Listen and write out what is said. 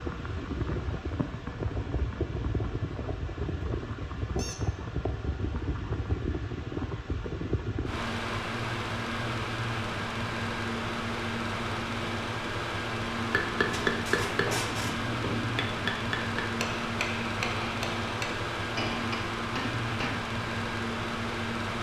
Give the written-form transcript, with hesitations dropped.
(no speech)